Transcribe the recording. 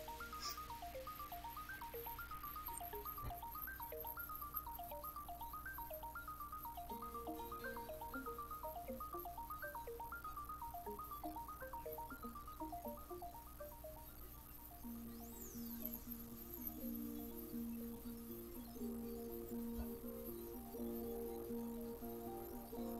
(no speech)